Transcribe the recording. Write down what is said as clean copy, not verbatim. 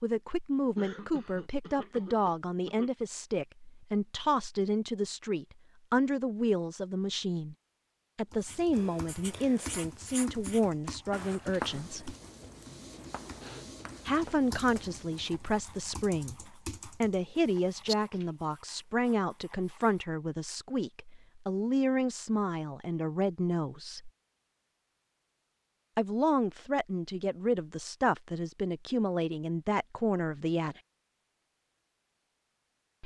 With a quick movement, Cooper picked up the dog on the end of his stick and tossed it into the street, under the wheels of the machine. At the same moment, an instinct seemed to warn the struggling urchins. Half unconsciously, she pressed the spring, and a hideous jack-in-the-box sprang out to confront her with a squeak, a leering smile, and a red nose. I've long threatened to get rid of the stuff that has been accumulating in that corner of the attic.